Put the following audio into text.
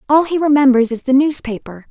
All he remembers is the newspaper.